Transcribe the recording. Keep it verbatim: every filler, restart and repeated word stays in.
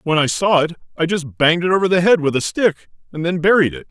When I saw it, I just banged it over the head with a stick and then buried it.